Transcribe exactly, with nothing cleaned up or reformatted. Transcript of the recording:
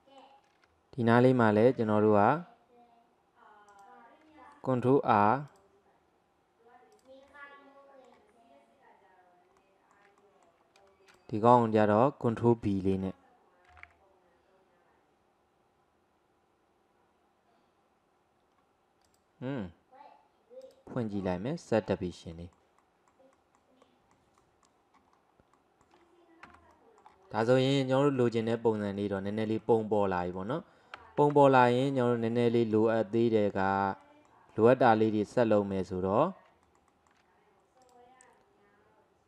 ဒီနားလေးမှာလည်းကျွန်တော်တို့က control R ဒီကောင်းကြတော့ control B လေးနဲ့ဟွန်းဖွင့်ကြည့်လိုက်မယ် set division လေးဒါဆိုရင်ကျွန်တော်တို့လိုချင်တဲ့ပုံစံလေးတော့နည်းနည်းလေးပုံပေါ်လာပြီပေါ့နော်ပုံပေါ်လာရင်ကျွန်တော်တို့နည်းနည်းလေးလိုအပ်သေးတယ်ကလိုအပ်တာလေးတွေဆက်လုပ်မယ်ဆိုတော့